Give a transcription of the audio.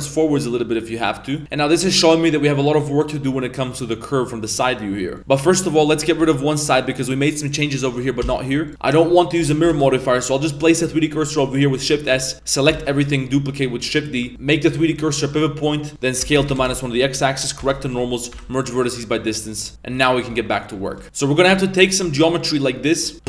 forwards a little bit if you have to. And now this is showing me that we have a lot of work to do when it comes to the curve from the side view here. But first of all, let's get rid of one side because we made some changes over here but not here. I don't want to use a mirror modifier, so I'll just place a 3D cursor over here with Shift S, select everything, duplicate with Shift D, make the 3D cursor pivot point, then scale to -1 of the x-axis, correct the normals, merge vertices by distance, and now we can get back to work. So we're gonna have to take some geometry like this,